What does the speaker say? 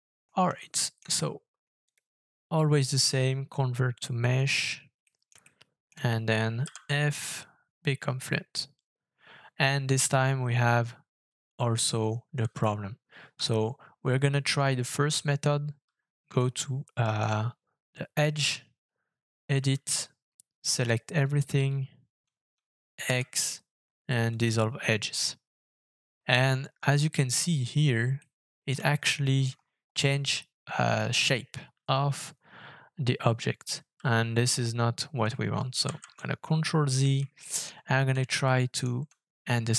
All right, so always the same, convert to mesh, and then F become fluent. And this time we have also the problem. So we're gonna try the first method, go to the edge, edit, select everything, X, and dissolve edges. And as you can see here, it actually changed shape of the object. And this is not what we want. So I'm gonna Control Z. I'm gonna try to end this